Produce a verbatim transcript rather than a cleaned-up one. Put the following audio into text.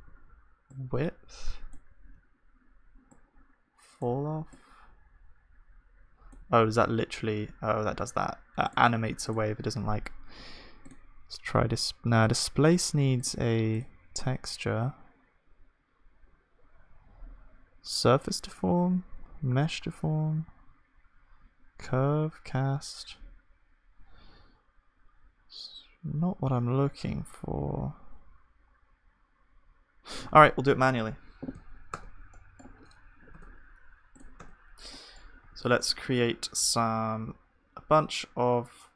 width, fall off. Oh, is that literally, oh, that does that. That animates a wave, it doesn't like. Let's try this. Now, displace needs a texture. Surface deform, mesh deform, curve, cast. It's not what I'm looking for. Alright, we'll do it manually. So let's create some a bunch of